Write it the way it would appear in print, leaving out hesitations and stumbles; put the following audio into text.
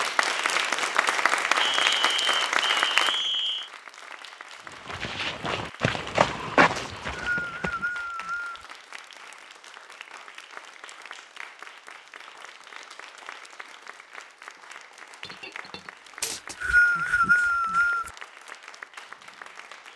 (no speech)